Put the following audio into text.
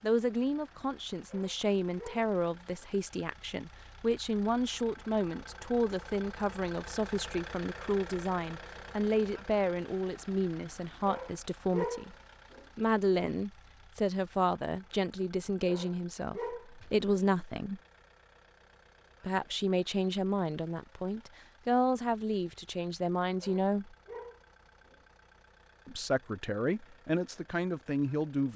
There was a gleam of conscience in the shame and terror of this hasty action, which in one short moment tore the thin covering of sophistry from the cruel design, and laid it bare in all its meanness and heartless deformity. "Madeleine," said her father, gently disengaging himself, "it was nothing." "Perhaps she may change her mind on that point. Girls have leave to change their minds, you know." "Secretary, and it's the kind of thing he'll do